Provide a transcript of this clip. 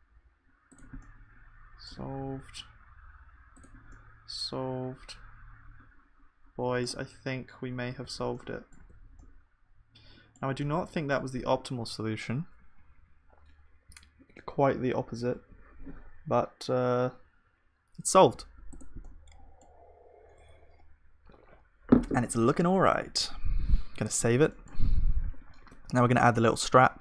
Solved. Boys, I think we may have solved it. Now I do not think that was the optimal solution. Quite the opposite. But it's solved. And it's looking alright. Gonna save it. Now we're gonna add the little strap.